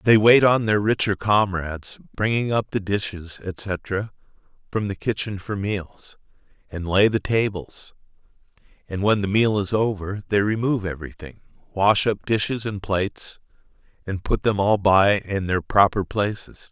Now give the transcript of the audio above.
They wait on their richer comrades, bringing up the dishes, etc., from the kitchen for meals, and lay the tables. And when the meal is over, they remove everything, wash up dishes and plates, and put them all by in their proper places.